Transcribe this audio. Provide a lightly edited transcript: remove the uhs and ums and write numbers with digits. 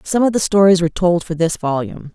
Some of the stories were told for this volume.